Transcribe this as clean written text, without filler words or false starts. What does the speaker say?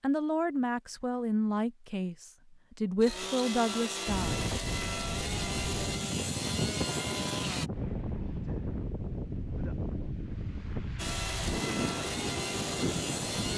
And the Lord Maxwell in like case did with Will Douglas die.